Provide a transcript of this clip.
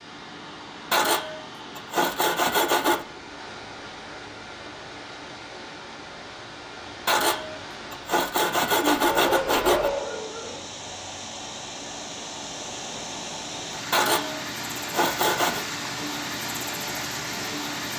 (no speech)